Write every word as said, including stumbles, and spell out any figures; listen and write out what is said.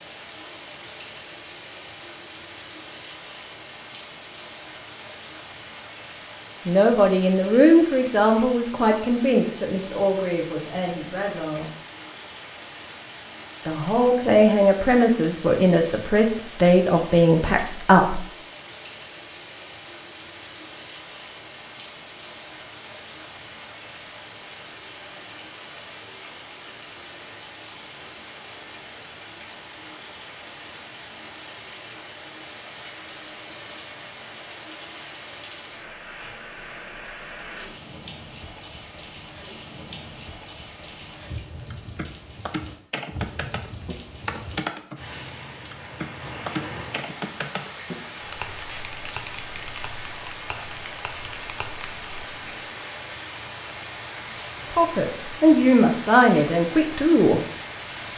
Nobody in the room, for example, was quite convinced that Mister Orgreave was anti-fragile. The whole Clayhanger premises were in a suppressed state of being packed up. Pop it, and you must sign it, and quick too.